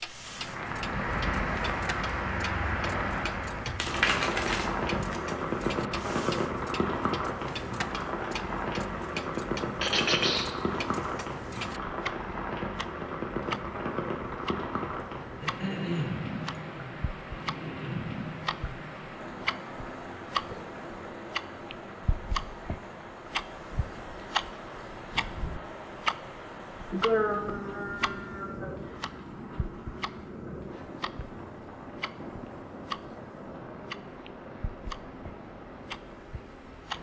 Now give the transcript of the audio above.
(no speech)